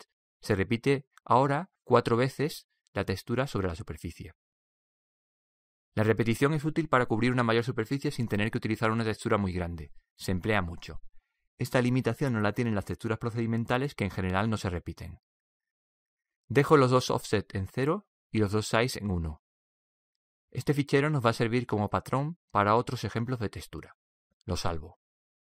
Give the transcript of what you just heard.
Se repite ahora 4 veces la textura sobre la superficie. La repetición es útil para cubrir una mayor superficie sin tener que utilizar una textura muy grande. Se emplea mucho. Esta limitación no la tienen las texturas procedimentales, que en general no se repiten. Dejo los 2 offset en 0 y los 2 size en 1. Este fichero nos va a servir como patrón para otros ejemplos de textura. Lo salvo.